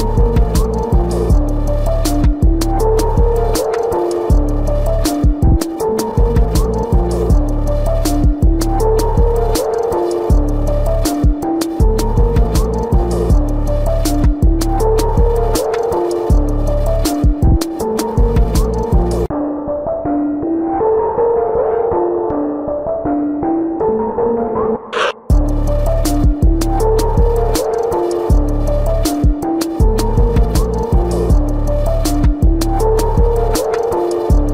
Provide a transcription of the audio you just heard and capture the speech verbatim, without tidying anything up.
(no speech)